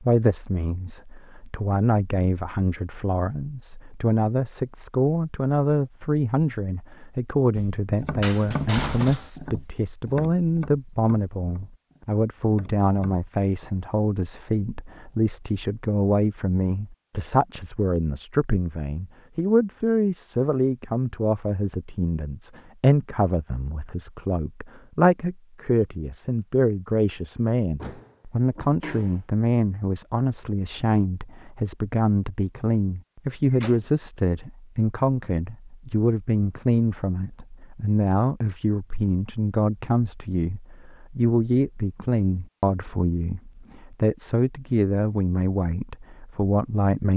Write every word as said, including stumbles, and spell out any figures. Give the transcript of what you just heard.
Why this means, to one I gave a hundred florins, to another six score, to another three hundred, according to that they were infamous, detestable, and abominable. I would fall down on my face and hold his feet, lest he should go away from me. To such as were in the stripping vein, he would very civilly come to offer his attendance, and cover them with his cloak, like a courteous and very gracious man. On the contrary, the man who is honestly ashamed has begun to be clean. If you had resisted and conquered, you would have been clean from it. And now, if you repent and God comes to you, you will yet be clean. God for you, that so together we may wait for what light may